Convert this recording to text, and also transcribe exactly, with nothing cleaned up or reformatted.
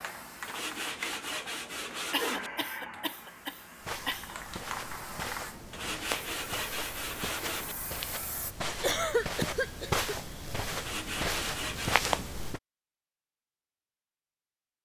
(no speech)